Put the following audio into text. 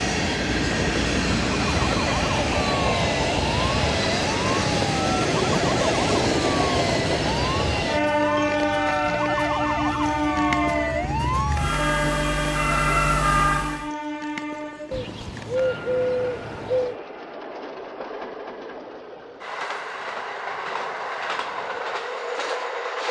(no speech)